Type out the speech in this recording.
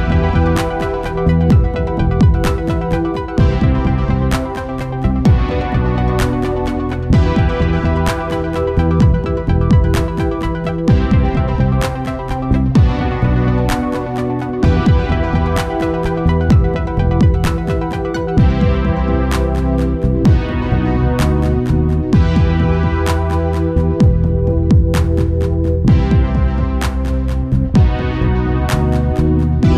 (no speech)